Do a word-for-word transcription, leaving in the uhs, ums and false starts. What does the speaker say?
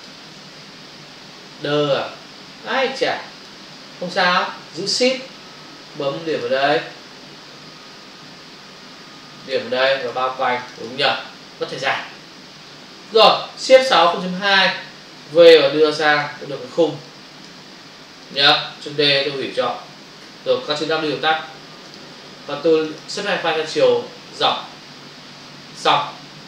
Đơ à? Ai chả. Không sao, giữ shift, bấm điểm vào đây, điểm vào đây và bao quanh, đúng nhỉ? Mất thời gian. Rồi, shift sáu không chấm hai về và đưa sang được cái khung nhá. Chữ D tôi hủy chọn. Rồi các chữ W tắt. Và tôi xếp hai file theo chiều dọc. Xong.